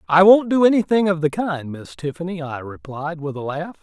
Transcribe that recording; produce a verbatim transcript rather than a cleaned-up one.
"I won't do anything of the kind, Miss Tiffany," I replied with a laugh.